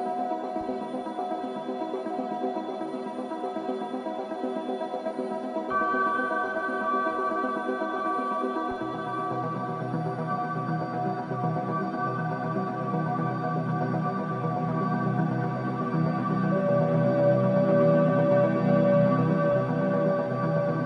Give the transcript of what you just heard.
(no speech)